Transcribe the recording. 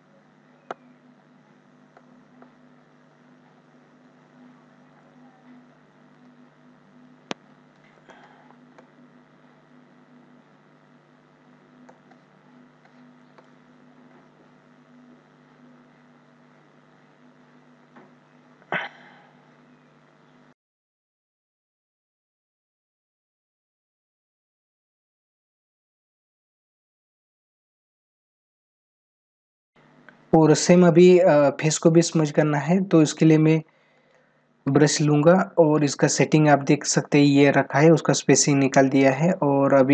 और सेम अभी फेस को भी स्मज करना है, तो इसके लिए मैं ब्रश लूँगा और इसका सेटिंग आप देख सकते हैं ये रखा है, उसका स्पेसिंग निकाल दिया है। और अभी